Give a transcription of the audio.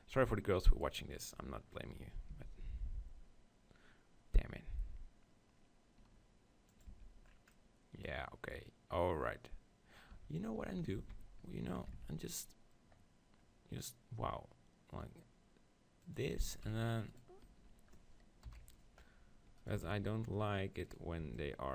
Sorry for the girls who are watching this. I'm not blaming you. But damn it. Yeah, okay. Alright. You know what I'm do? You know, I'm just wow. Like this, and then because I don't like it when they are